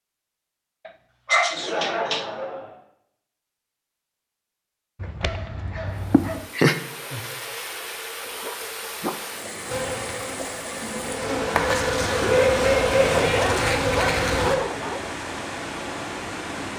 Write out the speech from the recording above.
(no speech)